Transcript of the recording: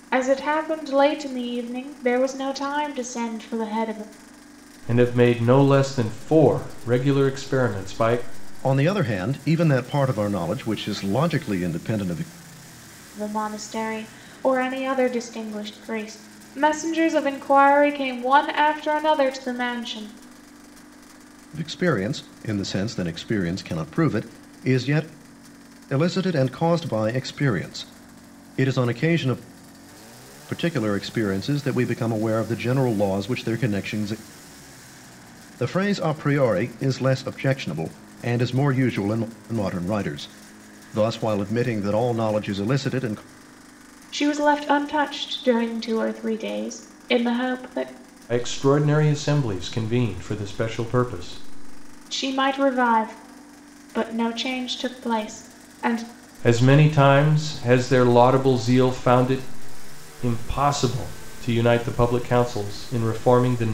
As it happened late in the evening, there was no time to send for the head of it. And have made no less than 4 regular experiments by... On the other hand, even that part of our knowledge which is logically independent of the monastery or any other distinguished priest. Messengers of inquiry came one after another to the mansion. Experience, in the sense that experience cannot prove it, is yet elicited and caused by experience. It is on occasion of particular experiences that we become aware of the general laws which their connections... The phrase a priori is less objectionable and is more usual in modern writers. Thus, while admitting that all knowledge is elicited and... She was left untouched during 2 or 3 days, in the hope that... Extraordinary assemblies convened for the special purpose. She might revive, but no change took place, and... As many times has their laudable zeal found it impossible to unite the public councils in reforming the